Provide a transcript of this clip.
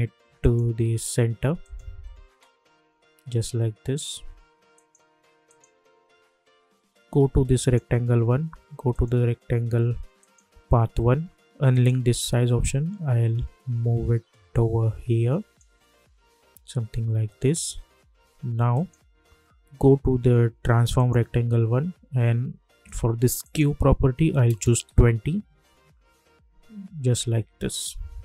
it to the center, just like this. Go to this rectangle one, go to the rectangle path one, unlink this size option. I'll move it over here, something like this. Now go to the transform rectangle one, and for this skew property I'll choose 20, just like this.